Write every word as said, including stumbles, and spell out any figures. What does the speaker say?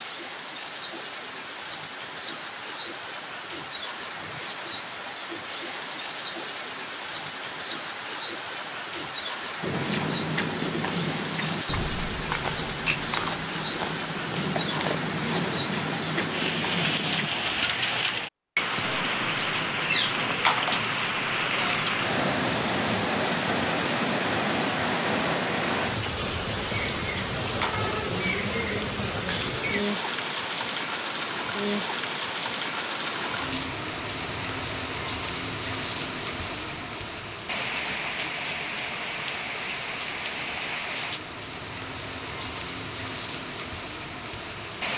(no speech)